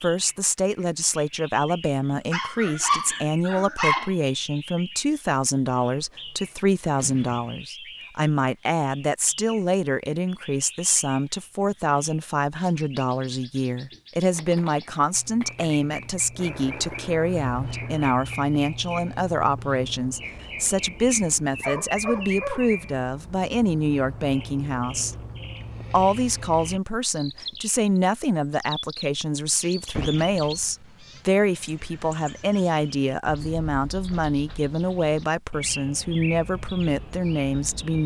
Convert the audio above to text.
First, the state legislature of Alabama increased its annual appropriation from $2,000 to $3,000. I might add that still later it increased this sum to $4,500 a year. It has been my constant aim at Tuskegee to carry out, in our financial and other operations, such business methods as would be approved of by any New York banking house. All these calls in person, to say nothing of the applications received through the mails. Very few people have any idea of the amount of money given away by persons who never permit their names to be